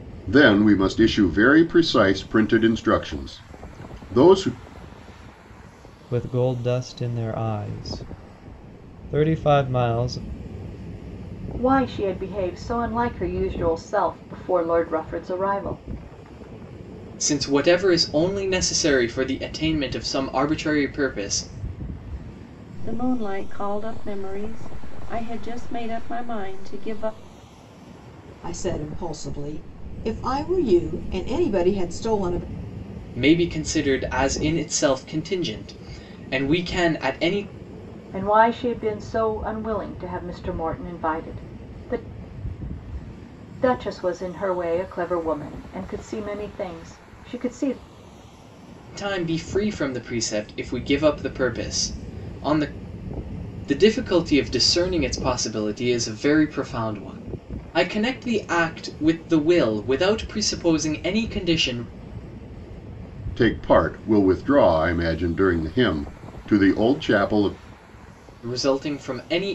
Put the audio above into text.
Then we must issue very precise printed instructions. Those who with gold dust in their eyes. 35 miles. Why she had behaved so unlike her usual self before Lord Rufford's arrival. Since whatever is only necessary for the attainment of some arbitrary purpose. The moonlight called up memories. I had just made up my mind to give up. I said impulsively, if I were you and anybody had stolen a... may be considered as in itself contingent, and we can at any... And why she had been so unwilling to have Mr. Morton invited. The Duchess was in her way a clever woman, and could see many things. She could see... time be free from the precept if we give up the purpose. On the difficulty of discerning its possibility is a very profound one. I connect the act with the will without presupposing any condition. Take part will withdraw, I imagine, during the hymn, to the old chapel of... resulting from any